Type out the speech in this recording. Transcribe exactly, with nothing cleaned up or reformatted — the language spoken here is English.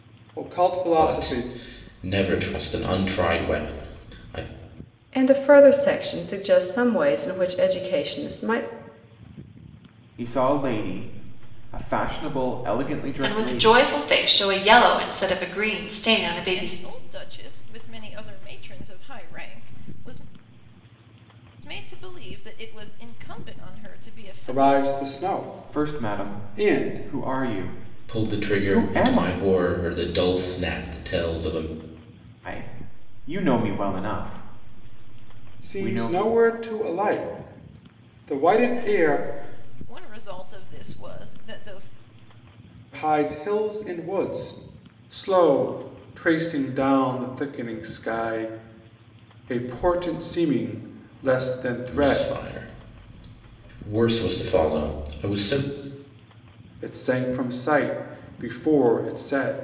Occult philosophy. But never trust an untried weapon. I... And a further section suggests some ways in which educationists might... He saw a lady, a fashionable, elegantly dressed and with lady. Joyful face show a yellow instead of a green stain on a baby's... And the old duchess, with many other matrons of high rank, was made to believe that it was incumbent on her to be a... Arrives the snow. First, madam. And who are you? Pulled the trigger, who and to my horror heard the dull snap that tells of a... I... You know me well enough. Seems know nowhere to alight. The whited air... One result of this was that the... hides hills and woods, slow, tracing down the thickening sky, a portent seeming less than threat. Misfire. Worse was to follow. I was so... It sank from sight before it set.